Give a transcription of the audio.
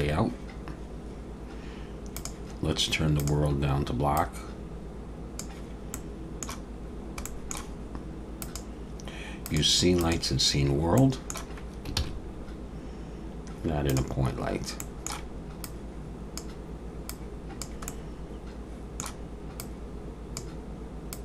layout. Let's turn the world down to black. Use scene lights and scene world. Add in a point light.